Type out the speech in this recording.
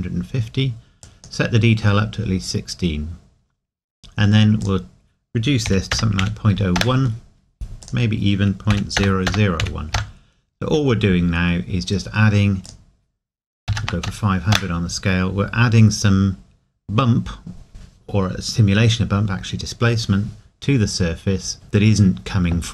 150. Set the detail up to at least 16. And then we'll reduce this to something like 0.01, maybe even 0.001. So all we're doing now is just adding, we'll go for 500 on the scale, we're adding some bump, or a simulation of bump, actually displacement, to the surface that isn't coming